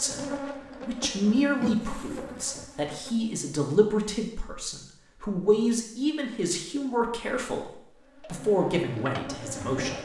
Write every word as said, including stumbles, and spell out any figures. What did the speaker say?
which merely proves that he is a deliberative person who weighs even his humor carefully before giving way to his emotions.